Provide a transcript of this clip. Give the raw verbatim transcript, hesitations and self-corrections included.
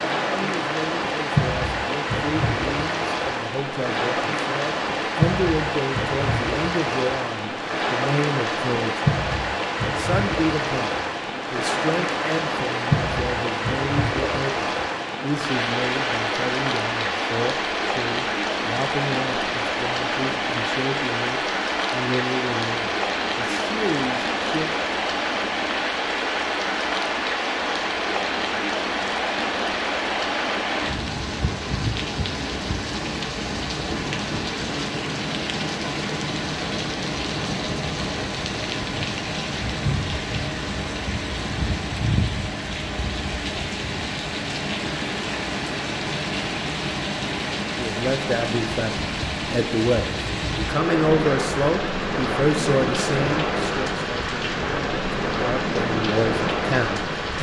Hotel breakfast Underwood goes towards the underground, the name of George. The sun beat upon him. His strength and fame as well his ways were open. This is made by cutting down a short tree, lopping off its branches and shaping it and renewing it. The series shift left Abbey at the west. Coming over a slope, he first saw the sand stretched out the walls of the town.